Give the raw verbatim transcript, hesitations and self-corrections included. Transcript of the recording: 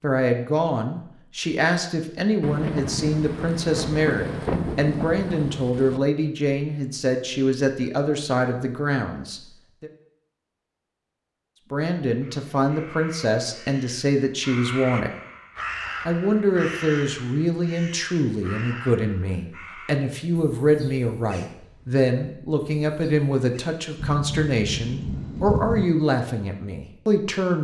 After I had gone, she asked if anyone had seen the Princess Mary, and Brandon told her Lady Jane had said she was at the other side of the grounds. Brandon to find the princess and to say that she was wanted. I wonder if there is really and truly any good in me, and if you have read me aright. Then, looking up at him with a touch of consternation, or are you laughing at me? He turned